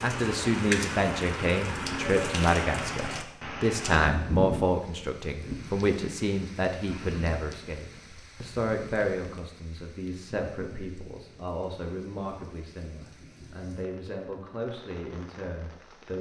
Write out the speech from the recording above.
After the Sudanese adventure came a trip to Madagascar, this time more fort constructing, from which it seemed that he could never escape. Historic burial customs of these separate peoples are also remarkably similar, and they resemble closely in turn